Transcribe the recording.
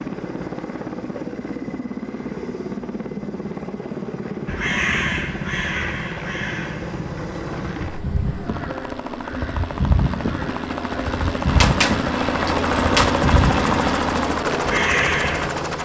(no speech)